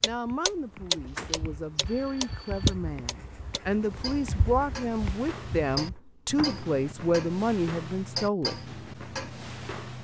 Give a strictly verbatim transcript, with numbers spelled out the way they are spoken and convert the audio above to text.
Now among the police there was a very clever man, and the police brought him with them to the place where the money had been stolen.